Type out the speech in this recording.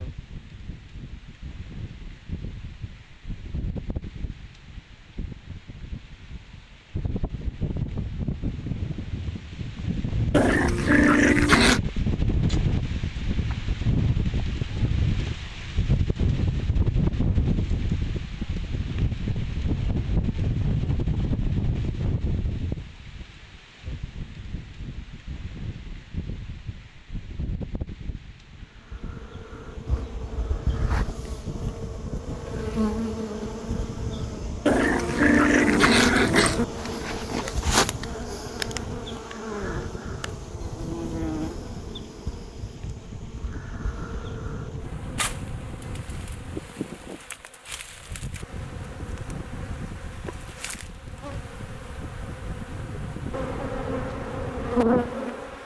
(no speech)